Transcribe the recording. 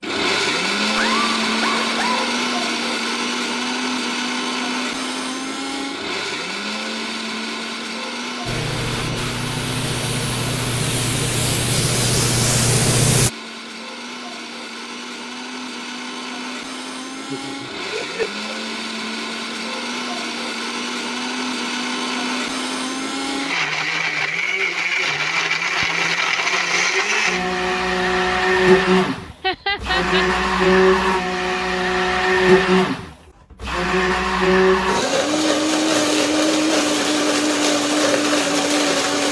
(no speech)